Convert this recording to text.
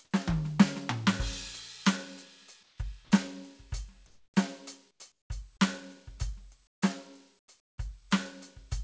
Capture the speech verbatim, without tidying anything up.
(no speech)